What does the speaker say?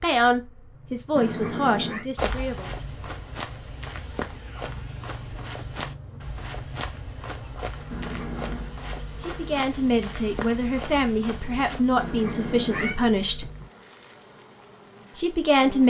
Paon! His voice was harsh and disagreeable. She began to meditate whether her family had perhaps not been sufficiently punished. She began to